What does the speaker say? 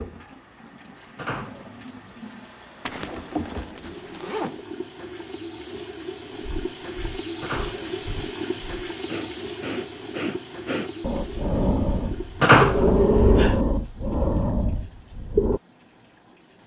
(no speech)